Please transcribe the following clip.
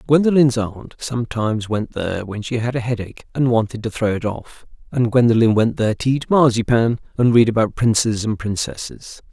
Gwendolyn's aunt sometimes went there when she had a headache and wanted to throw it off, and Gwendolyn went there to eat marzipan and read about princes and princesses.